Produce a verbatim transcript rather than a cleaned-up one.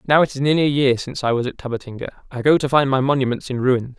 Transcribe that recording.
Now it is nearly a year since I was at Tabatinga. I go to find my monuments in ruins.